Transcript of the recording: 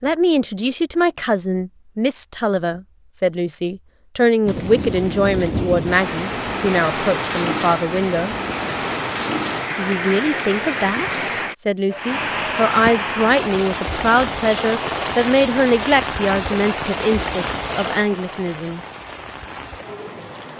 "Let me introduce you to my cousin, Miss Tulliver," said Lucy, turning with wicked enjoyment toward Maggie, who now approached from the farther window. "Do you really think of that?" said Lucy, her eyes brightening with a proud pleasure that made her neglect the argumentative interests of Anglicanism.